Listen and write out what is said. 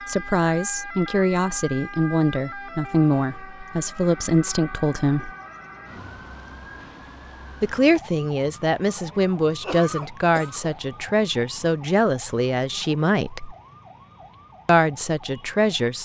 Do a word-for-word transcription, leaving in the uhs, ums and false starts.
Surprise and curiosity and wonder, nothing more, as Philip's instinct told him. The clear thing is that Missus Wimbush doesn't guard such a treasure so jealously as she might. Guard such a treasure